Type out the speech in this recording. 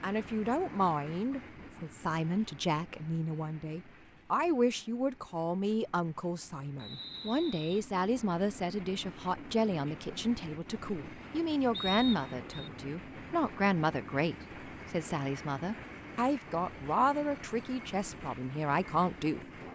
And if you don't mind," said Simon to Jack and Nina one day, "I wish you would call me Uncle Simon." One day Sally's mother set a dish of hot jelly on the kitchen table to cool. "You mean your grandmother told you, not Grandmother Great," said Sally's mother. "I've got rather a tricky chess problem here I can't do.